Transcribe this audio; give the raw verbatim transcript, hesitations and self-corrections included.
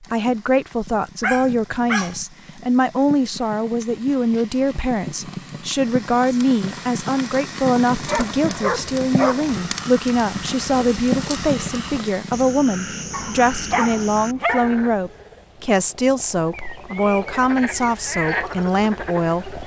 I had grateful thoughts of all your kindness, and my only sorrow was that you and your dear parents should regard me as ungrateful enough to be guilty of stealing your ring." Looking up she saw the beautiful face and figure of a woman dressed in a long flowing robe. "Castile soap, boil common soft soap in lamp oil